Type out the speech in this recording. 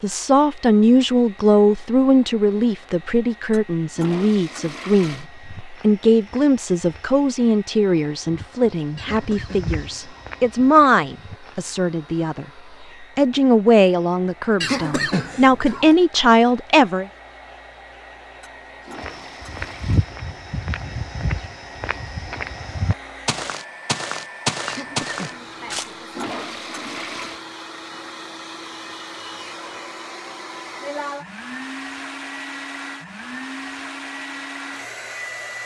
The soft, unusual glow threw into relief the pretty curtains and wreaths of green, and gave glimpses of cozy interiors and flitting, happy figures. "It's mine," asserted the other, edging away along the curbstone. "Now could any child ever..."